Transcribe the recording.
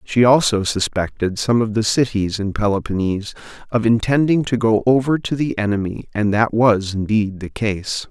She also suspected some of the cities in Peloponnese of intending to go over to the enemy, and that was indeed the case.